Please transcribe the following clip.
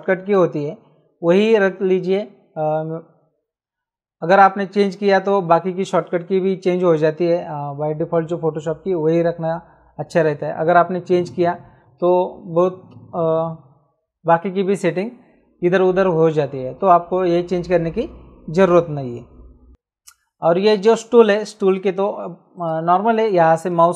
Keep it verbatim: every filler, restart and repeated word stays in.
Shortcut की होती है वही रख लीजिए। अगर आपने चेंज किया तो बाकी की शॉर्टकट की भी चेंज हो जाती है, बाय डिफ़ॉल्ट जो फ़ोटोशॉप की वही रखना अच्छा रहता है। अगर आपने चेंज किया तो बहुत आ, बाकी की भी सेटिंग इधर उधर हो जाती है, तो आपको ये चेंज करने की ज़रूरत नहीं है। और ये जो स्टूल है, स्टूल के तो नॉर्मल है, यहाँ से माउस